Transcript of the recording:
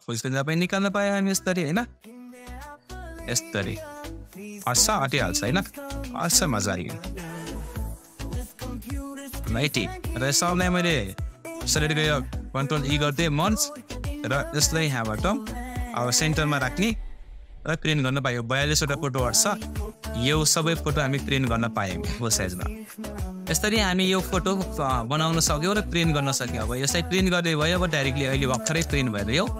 खोज गर्दा पनि निकाल्न पाएँ हामी यसरी हैन यसरी आशा आटिहाल्छ हैन आशा मजा आयो राइटी र सबलाई मैले सेलेक्ट गरेर कन्ट्रोल ई गर्दै मर्ज र यसलाई यहाँबाट अब सेन्टरमा राख्ने र प्रिन्ट गर्न पायो 42 वटा फोटोहरु छ यो सबै फोटो हामी प्रिन्ट गर्न पायौं फुल साइजमा यसरी हामी यो फोटो बनाउन सक्यौ र प्रिन्ट गर्न सक्यौ अब यसलाई प्रिन्ट गर्दै भयो अब डाइरेक्टली अहिले भर्खरै प्रिन्ट भएर यो